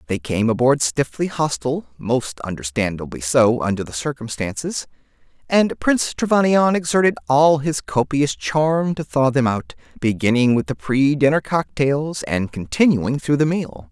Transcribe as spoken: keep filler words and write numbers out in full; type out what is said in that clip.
They came aboard stiffly hostile, most understandably so under the circumstances, and Prince Trevannion exerted all his copious charm to thaw them out, beginning with the pre-dinner cocktails and continuing through the meal.